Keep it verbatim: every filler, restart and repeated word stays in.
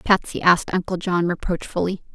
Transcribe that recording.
Patsy asked Uncle John reproachfully.